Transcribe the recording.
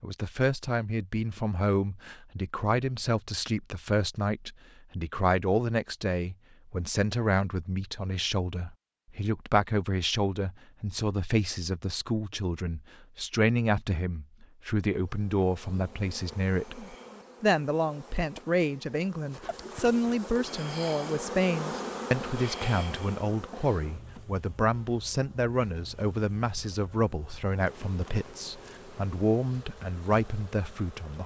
It was the first time he had been from home, and he cried himself to sleep the first night, and he cried all the next day, when sent around with meat on his shoulder. He looked back over his shoulder and saw the faces of the school children straining after him through the open door from their places near it. Then the long-pent rage of England suddenly burst in war with Spain. He went with his can to an old quarry where the brambles sent their runners over the masses of rubble thrown out from the pits, and warmed and ripened their fruit on the